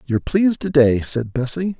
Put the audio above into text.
"You're pleased today," said Bessie.